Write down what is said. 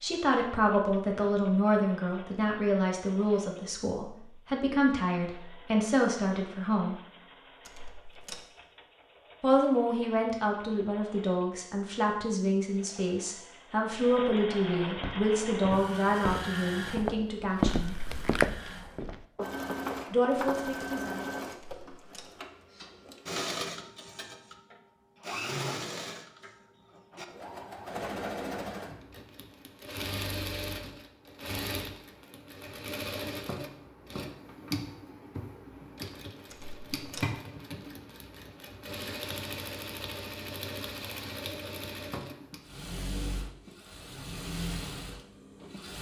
She thought it probable that the little northern girl did not realize the rules of the school, had become tired, and so started for home. Furthermore, he went up to one of the dogs and flapped his wings in his face and flew up a little way, whilst the dog ran after him, thinking to catch him. Dorifol fixed his eyes.